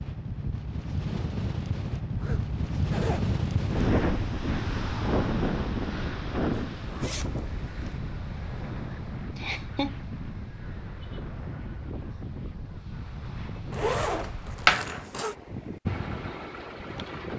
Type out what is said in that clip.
(no speech)